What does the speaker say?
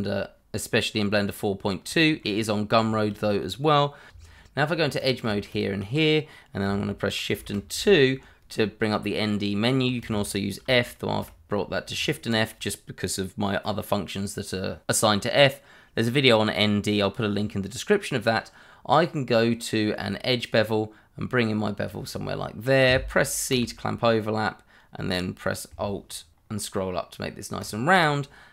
especially in Blender 4.2. It is on Gumroad though as well. Now if I go into Edge Mode here and here, and then I'm going to press Shift and 2 to bring up the ND menu. You can also use F, though I've brought that to Shift and F just because of my other functions that are assigned to F. There's a video on ND, I'll put a link in the description of that. I can go to an edge bevel and bring in my bevel somewhere like there, press C to clamp overlap, and then press Alt and scroll up to make this nice and round.